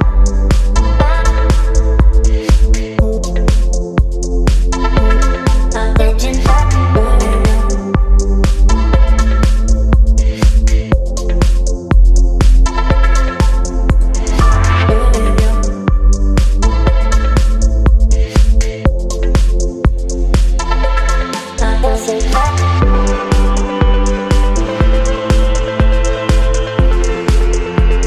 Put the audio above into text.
(no speech)